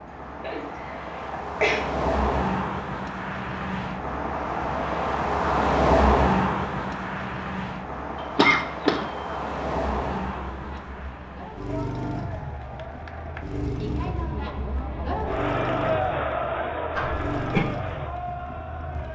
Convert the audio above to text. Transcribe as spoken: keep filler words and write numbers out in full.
(no speech)